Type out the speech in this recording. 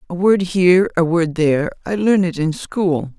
A word here, a word there. I learned it in school.